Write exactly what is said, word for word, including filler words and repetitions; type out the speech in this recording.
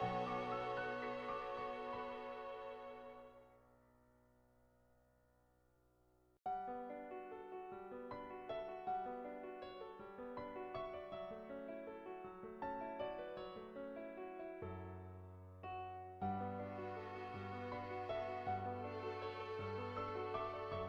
(no speech)